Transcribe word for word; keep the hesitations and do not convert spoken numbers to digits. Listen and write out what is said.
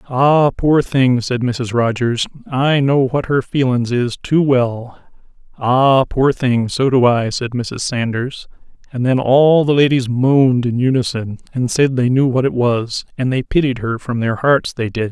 "Ah, poor thing," said Missus Rogers. "I know what her feelin's is too well." "Ah, poor thing, so do I," said Missus Sanders. And then all the ladies moaned in unison, and said they knew what it was, and they pitied her from their hearts, they did.